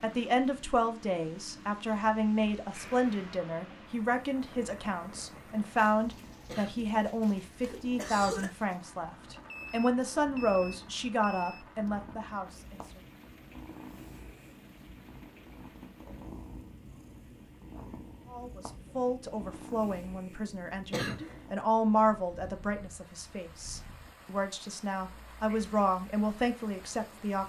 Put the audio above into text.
At the end of 12 days, after having made a splendid dinner, he reckoned his accounts and found that he had only 50,000 francs left. And when the sun rose, she got up and left the house instantly. The hall was full to overflowing when the prisoner entered, and all marveled at the brightness of his face. The words just now, "I was wrong, and will thankfully accept the offer